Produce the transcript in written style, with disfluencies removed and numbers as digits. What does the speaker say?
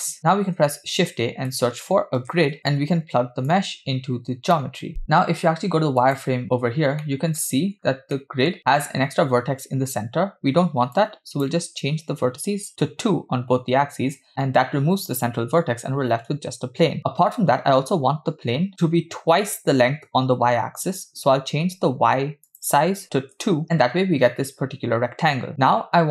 Now we can press Shift-A and search for a grid, and we can plug the mesh into the geometry. Now, if you actually go to the wireframe over here, you can see that the grid has an extra vertex in the center. We don't want that, so we'll just change the vertices to 2 on both the axes, and that removes the central vertex, and we're left with just a plane. Apart from that, I also want the plane to be twice the length on the y-axis, so I'll change the y size to 2, and that way we get this particular rectangle. Now I